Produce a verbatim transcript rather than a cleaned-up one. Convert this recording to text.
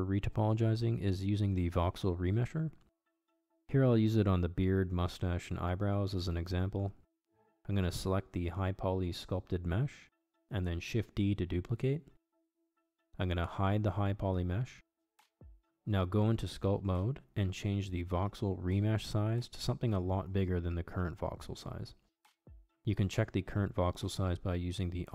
retopologizing is using the voxel remesher. Here I'll use it on the beard, mustache, and eyebrows as an example. I'm going to select the high poly sculpted mesh, and then Shift D to duplicate. I'm going to hide the high poly mesh. Now go into sculpt mode and change the voxel remesh size to something a lot bigger than the current voxel size. You can check the current voxel size by using the